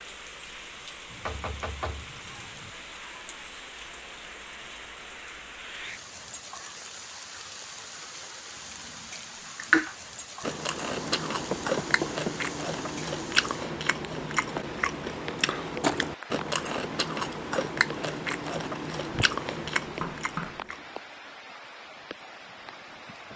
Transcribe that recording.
(no speech)